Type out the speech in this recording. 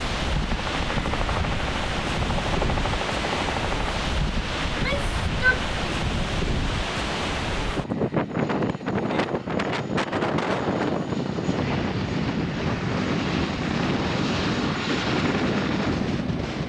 (no speech)